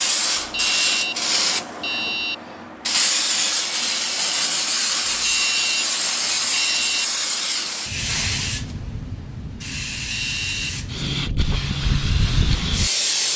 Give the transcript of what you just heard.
(no speech)